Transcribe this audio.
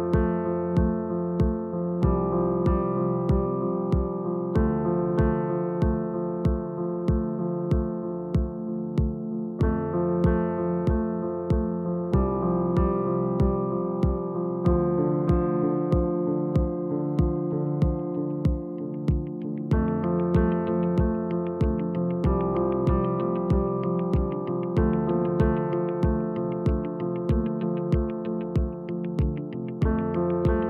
(no speech)